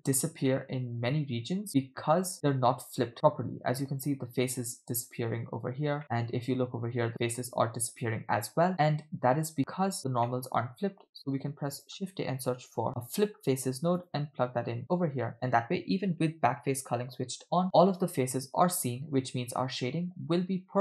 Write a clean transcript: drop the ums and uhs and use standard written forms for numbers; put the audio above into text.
disappear in many regions because they're not flipped properly. As you can see, the face is disappearing over here, and if you look over here, the faces are disappearing as well, and that is because the normals aren't flipped. So we can press Shift A and search for a flipped faces node and plug that in over here, and that way, even with backface culling switched on, all of the faces are seen, which means our shading will be perfect